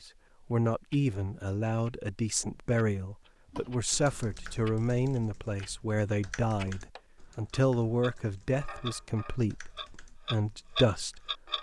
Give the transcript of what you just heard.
were not even allowed a decent burial, but were suffered to remain in the place where they died until the work of death was complete, and dust